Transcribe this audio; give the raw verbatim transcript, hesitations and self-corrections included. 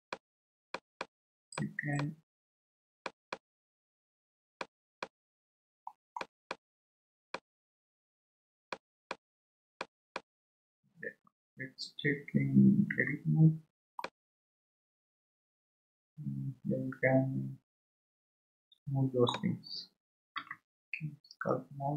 you can let's check in edit mode. Then you can move those things. Sculpt mode.